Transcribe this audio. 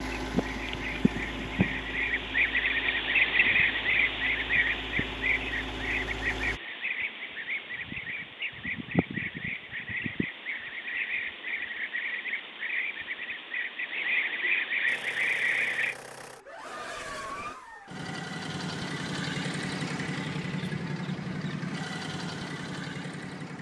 (no speech)